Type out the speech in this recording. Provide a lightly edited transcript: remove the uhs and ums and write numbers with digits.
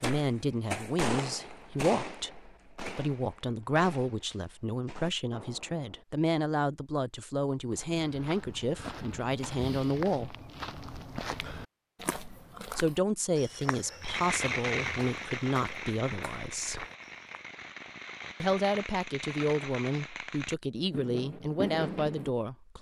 The man didn't have wings, he walked. But he walked on the gravel, which left no impression of his tread. The man allowed the blood to flow into his hand and handkerchief and dried his hand on the wall. So don't say a thing is possible when it could not be otherwise. He held out a packet to the old woman, who took it eagerly and went out by the door,